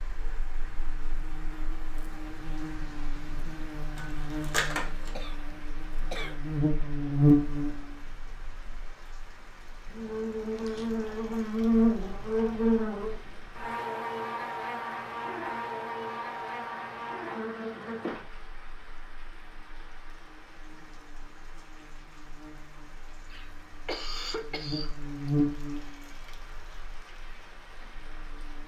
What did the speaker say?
(no speech)